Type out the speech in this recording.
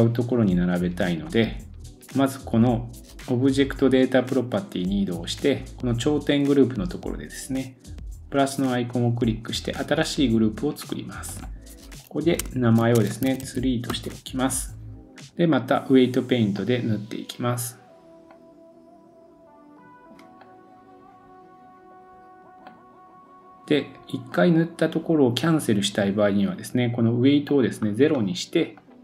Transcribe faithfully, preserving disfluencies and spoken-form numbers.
うところに並べたいので、まずこのオブジェクトデータプロパティに移動して、この頂点グループのところでですね、プラスのアイコンをクリックして新しいグループを作ります。ここで名前をですね、ツリーとしておきます。で、またウェイトペイントで塗っていきます。で、一回塗ったところをキャンセルしたい場合にはですね、このウェイトをですね、ゼロにして、